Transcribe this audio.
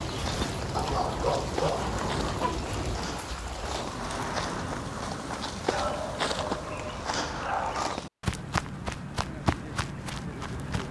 (no speech)